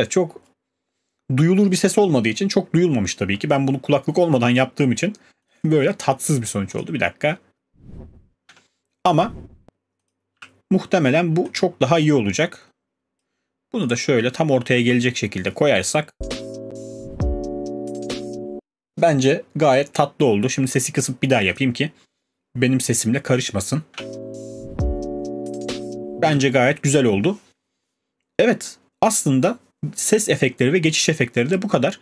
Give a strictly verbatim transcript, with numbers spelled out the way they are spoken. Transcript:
Çok duyulur bir ses olmadığı için çok duyulmamış tabii ki. Ben bunu kulaklık olmadan yaptığım için böyle tatsız bir sonuç oldu. Bir dakika. Ama muhtemelen bu çok daha iyi olacak. Bunu da şöyle tam ortaya gelecek şekilde koyarsak bence gayet tatlı oldu. Şimdi sesi kısıp bir daha yapayım ki benim sesimle karışmasın. Bence gayet güzel oldu. Evet, aslında ses efektleri ve geçiş efektleri de bu kadar.